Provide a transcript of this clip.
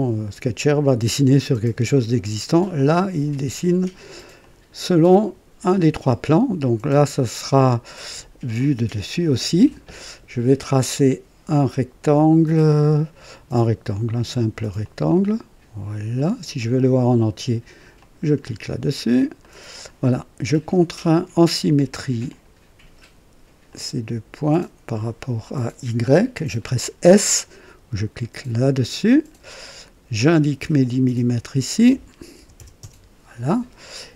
Sketcher va dessiner sur quelque chose d'existant. Là, il dessine selon un des 3 plans. Donc là, ça sera vu de dessus aussi. Je vais tracer un rectangle, un simple rectangle. Voilà, si je veux le voir en entier, je clique là-dessus. Voilà, je contrains en symétrie ces 2 points par rapport à Y. Je presse S, je clique là-dessus. J'indique mes 10 mm ici. Voilà.